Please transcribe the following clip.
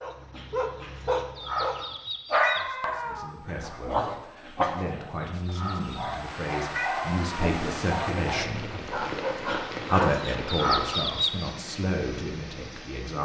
Press board led quite a new meaning to the phrase newspaper circulation. Other editorial staffs were not slow to imitate the example.